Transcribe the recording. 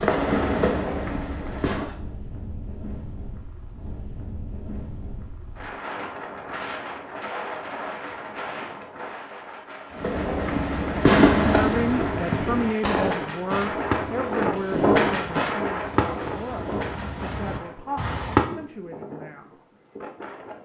Permeated, as it were, everywhere that was accentuated now.